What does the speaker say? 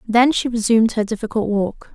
Then she resumed her difficult walk.